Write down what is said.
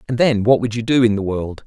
And then what would you do in the world?